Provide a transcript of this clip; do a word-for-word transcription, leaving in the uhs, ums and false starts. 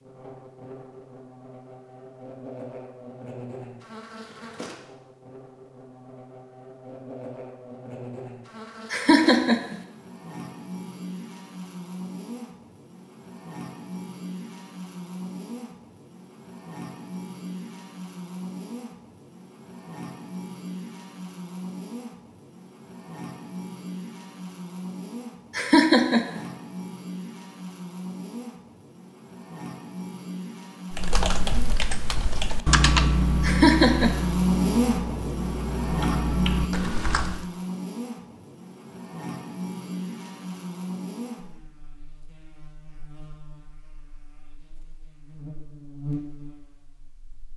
(no speech)